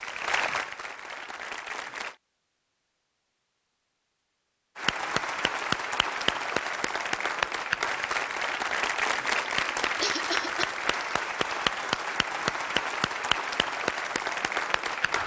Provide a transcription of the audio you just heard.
(no speech)